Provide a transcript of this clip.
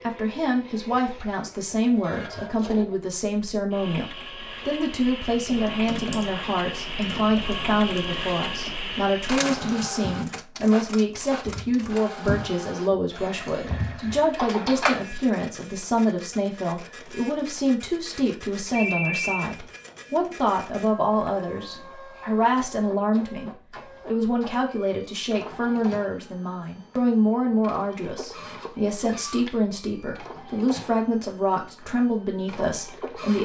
After him, his wife pronounced the same words, accompanied with the same ceremonial. Then the two, placing their hands upon their hearts, inclined profoundly before us. Not a tree was to be seen, unless we except a few dwarf birches as low as brushwood. To judge by the distant appearance of the summit of Snæfell, it would have seemed too steep to ascend on our side. One thought, above all others, harassed and alarmed me. It was one calculated to shake firmer nerves than mine. Growing more and more arduous, the ascent steeper and steeper, the loose fragments of rock trembled beneath us, and the